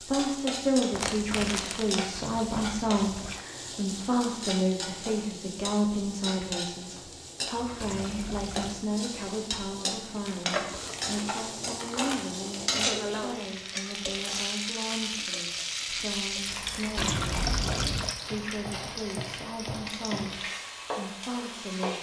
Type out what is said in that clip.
Faster still the 223 side by side, and faster moved the feet of the galloping side horses. Halfway lay some snow-covered piles of fire, and across the land from the bare old lime trees, showing snow. 223 side by side, and faster moved